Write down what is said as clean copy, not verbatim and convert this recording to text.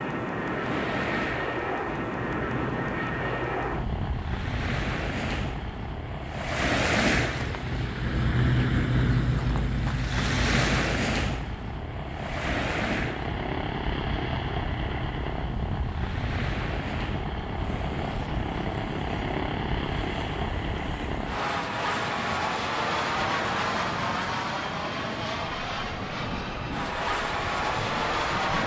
(no speech)